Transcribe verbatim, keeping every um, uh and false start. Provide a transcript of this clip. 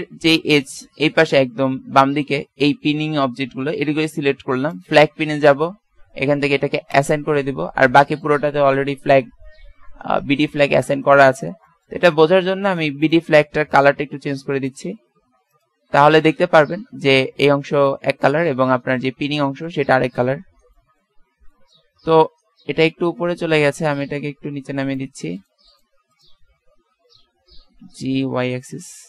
যে এজ এই পাশে একদম বাম দিকে এই পিনিং অবজেক্টগুলো এগুলো সিলেক্ট করলাম, ফ্ল্যাগ পিনে যাব, এখান থেকে এটাকে অ্যাসাইন করে দিব। আর বাকি পুরোটাতে already flag BD flag assign করা আছে। এটা বোঝার জন্য আমি বিডি ফ্ল্যাগটার কালারটা একটু চেঞ্জ করে দিচ্ছি, তাহলে দেখতে পারবেন যে এই অংশ এক কালার এবং আপনার যে পিনিং অংশ সেটা আরেক কালার। তো এটা একটু উপরে চলে গেছে, আমি এটাকে একটু নিচে নামিয়ে দিচ্ছি, জি ওয়াই অ্যাক্সিস।